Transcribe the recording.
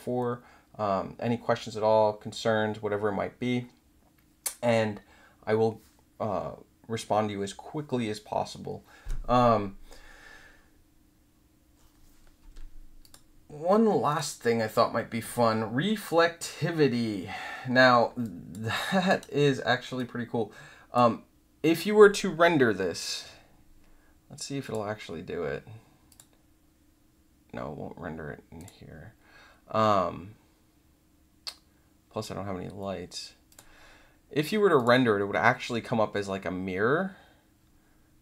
for any questions at all, concerns, whatever it might be, and I will respond to you as quickly as possible. One last thing I thought might be fun, reflectivity. Now, that is actually pretty cool. If you were to render this, let's see if it'll actually do it. No, it won't render it in here. Plus, I don't have any lights. If you were to render it, it would actually come up as like a mirror.